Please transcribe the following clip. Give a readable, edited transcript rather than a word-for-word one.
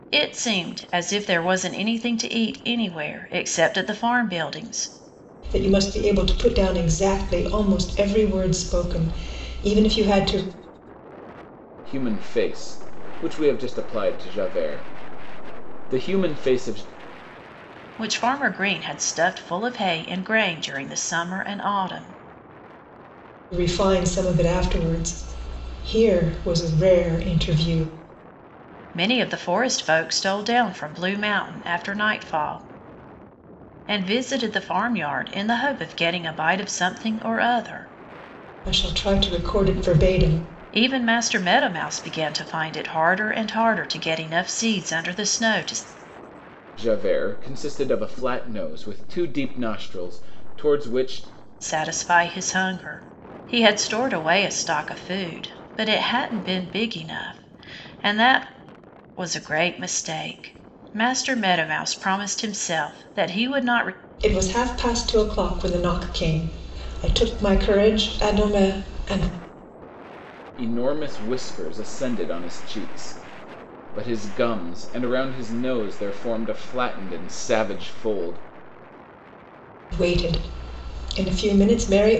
It seemed as if there wasn't anything to eat anywhere except at the farm buildings. That you must be able to put down exactly almost every word spoken, even if you had to... Human face, which we have just applied to Javert. The human face of... which Farmer Green had stuffed full of hay and grain during the summer and autumn. Refine some of it afterwards. Here was a rare interview. Many of the forest folk stole down from Blue Mountain after nightfall and visited the farmyard in the hope of getting a bite of something or other. I shall try to record it verbatim. Even Master Meadow Mouse began to find it harder and harder to get enough seeds under the snow to... Javert consisted of a flat nose with 2 deep nostrils, towards which... satisfy his hunger. He had stored away a stock of food, but it hadn't been big enough, and that was a great mistake. Master Meadow Mouse promised himself that he would not... It was 2:30 when the knock came. I took my courage à deux mains and... Enormous whiskers ascended on his cheeks, but his gums and around his nose there formed a flattened and savage fold. Waited. In a few minutes Mary